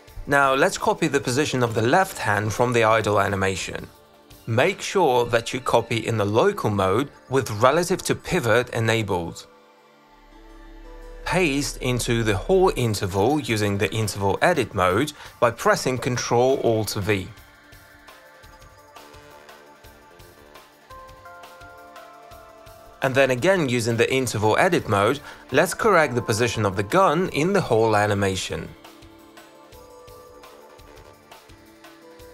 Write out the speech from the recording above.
Now let's copy the position of the left hand from the idle animation. Make sure that you copy in the local mode with relative to pivot enabled. Paste into the whole interval using the interval edit mode by pressing Ctrl-Alt-V. And then again using the interval edit mode, let's correct the position of the gun in the whole animation.